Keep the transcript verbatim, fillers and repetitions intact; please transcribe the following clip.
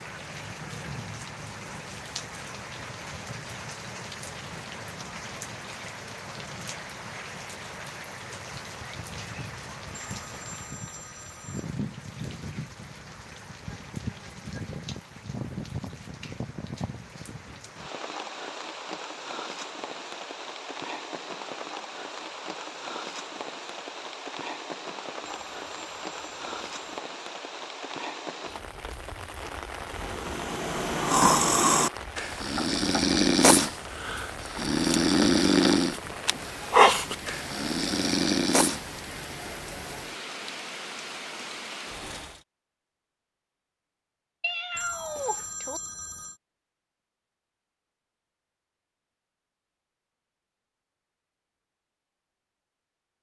(no speech)